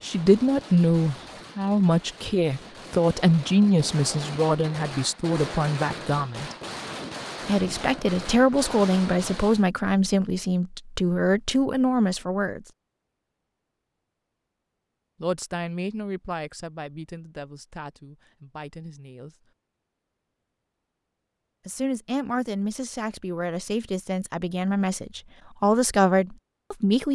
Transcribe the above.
She did not know how much care, thought and genius Mrs. Rawdon had bestowed upon that garment. I had expected a terrible scolding, but I suppose my crime simply seemed to her too enormous for words. Lord Steyne made no reply except by beating the devil's tattoo and biting his nails. As soon as Aunt Martha and Mrs. Saxby were at a safe distance, I began my message. All discovered, meekly